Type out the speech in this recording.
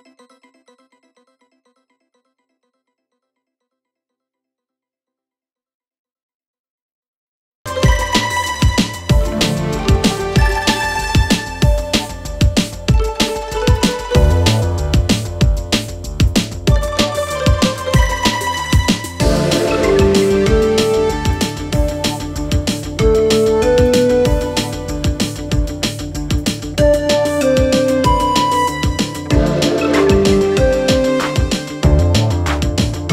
(no speech)